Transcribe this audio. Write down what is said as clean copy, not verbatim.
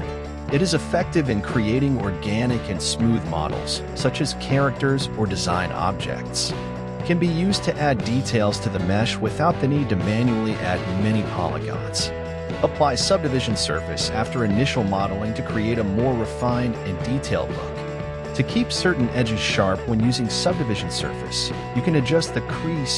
It is effective in creating organic and smooth models, such as characters or design objects. It can be used to add details to the mesh without the need to manually add many polygons. Apply subdivision surface after initial modeling to create a more refined and detailed look. To keep certain edges sharp when using subdivision surface, you can adjust the crease